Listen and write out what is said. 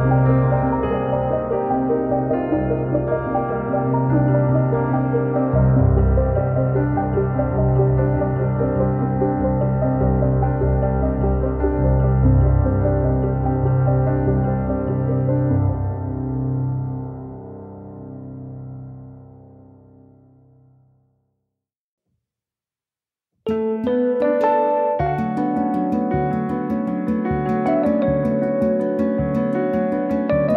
(no speech)